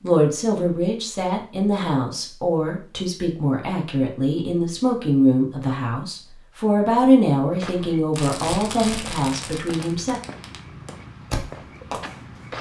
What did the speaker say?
Lord Silverbridge sat in the house, or, to speak more accurately, in the smoking room of the house, for about an hour, thinking over all that had passed between himself